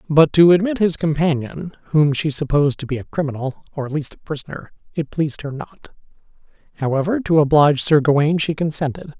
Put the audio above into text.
But to admit his companion, whom she supposed to be a criminal, or at least a prisoner, it pleased her not. However, to oblige Sir Gawain she consented,